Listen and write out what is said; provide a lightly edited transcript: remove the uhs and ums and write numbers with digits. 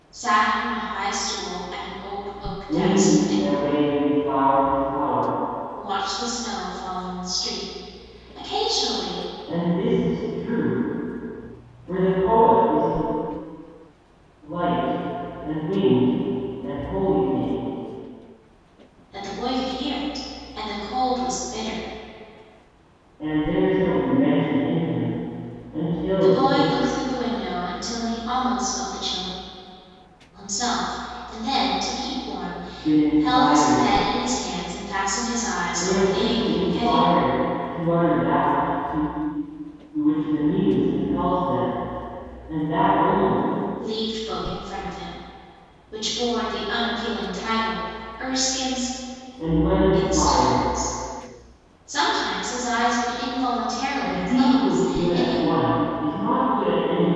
sat on a high stool at an old oak desk and arranged flowers in color. Watched the snow fall in the street. Occasionally, and this is true, where the poet is light and winged and holy thing. That the boy could hear it, and the cold was bitter. And there is no convention in him until the boy looked through the window until he almost felt the chill himself, and then, to keep warm, held his head in his hands and fastened his eyes on the big, heavy to utter that to which the muse impels them, and that only leaved book in front of him, which bore the unappealing title, Erskine's Instruments. Sometimes his eyes would involuntarily close, and he